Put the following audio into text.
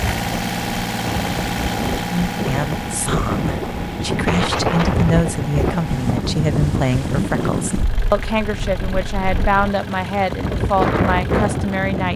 Damn song. She crashed into the nose of the accompaniment she had been playing for Freckles. A handkerchief in which I had bound up my head in default of my customary night